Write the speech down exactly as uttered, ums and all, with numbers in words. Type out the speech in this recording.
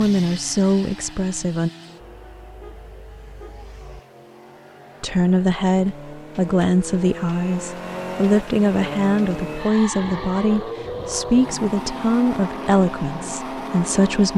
Women are so expressive. A turn of the head, a glance of the eyes, a lifting of a hand, or the poise of the body speaks with a tongue of eloquence, and such was